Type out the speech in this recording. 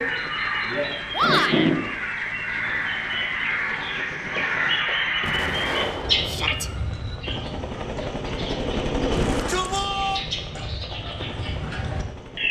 Why? Shit!